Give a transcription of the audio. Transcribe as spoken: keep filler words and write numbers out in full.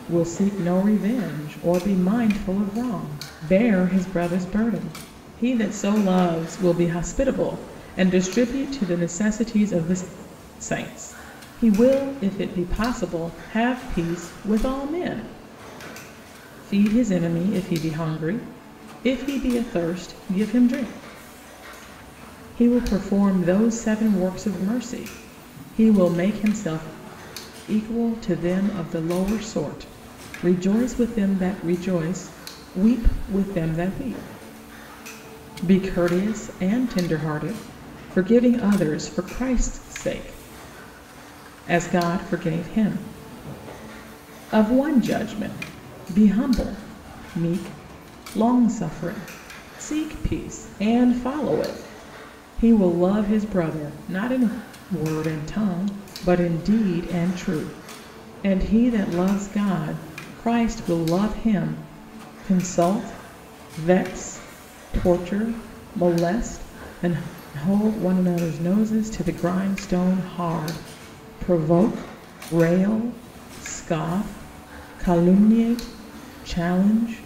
will seek no revenge, or be mindful of wrong. Bear his brother's burden. He that so loves will be hospitable, and distribute to the necessities of the saints. He will, if it be possible, have peace with all men. Feed his enemy if he be hungry. If he be athirst, give him drink. He will perform those seven works of mercy. He will make himself equal to them of the lower sort. Rejoice with them that rejoice. Weep with them that weep. Be courteous and tender-hearted, forgiving others for Christ's sake, as God forgave him. Of one judgment, be humble, meek, long-suffering. Seek peace and follow it. He will love his brother, not in word and tongue, but in deed and truth. And he that loves God, Christ will love him. Consult, vex, torture, molest, and hold one another's noses to the grindstone hard. Provoke, rail, scoff, calumniate, challenge,